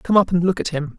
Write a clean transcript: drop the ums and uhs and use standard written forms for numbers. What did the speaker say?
Come up and look at him.